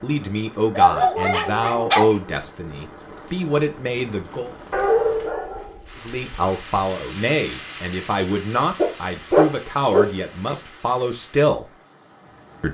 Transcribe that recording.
Lead me, O God, and thou, O destiny, be what it may, the goal. I'll follow. Nay, and if I would not, I'd prove a coward, yet must follow still.